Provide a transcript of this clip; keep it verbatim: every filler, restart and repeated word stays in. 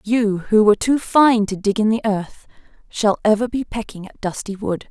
You who were too fine to dig in the earth shall ever be pecking at dusty wood.